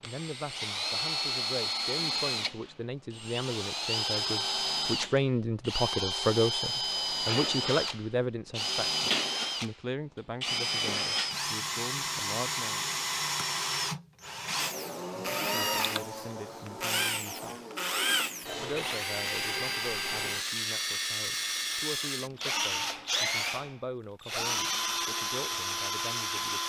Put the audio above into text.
And then the Vatten, the Hansels of Grace, the only coin to which the natives of the Amazon exchanged their goods, which rained into the pocket of Fragoso, and which he collected with evident satisfaction. From the clearing to the bank of the Fazenda, he had formed a large mound. Fragoso, however, was not above having a few natural flowers, 2 or 3 long crossbows, and some fine bone or copper ends, which were brought to him by the Dandies of the